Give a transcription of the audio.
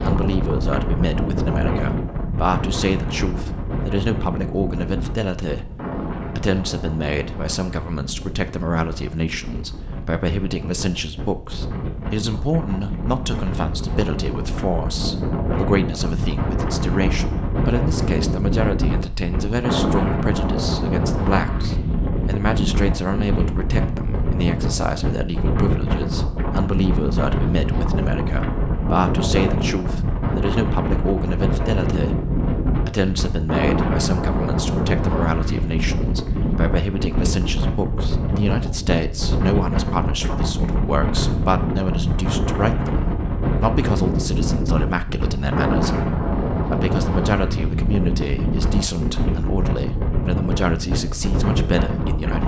unbelievers are to be met with in America. But to say the truth, there is no public organ of infidelity. Attempts have been made by some governments to protect the morality of nations by prohibiting licentious books. It is important not to confound stability with force, or the greatness of a thing with its duration. But in this case, the majority entertains a very strong prejudice against the blacks, and the magistrates are unable to protect them in the exercise of their legal privileges. Unbelievers are to be met with in America. But to say the truth, there is no public organ of infidelity. Attempts have been made by some governments to protect the morality of nations by prohibiting licentious books. In the United States, no one is punished for this sort of works, but no one is induced to write them. Not because all the citizens are immaculate in their manners, but because the majority of the community is decent and orderly. The majority succeeds much better in the United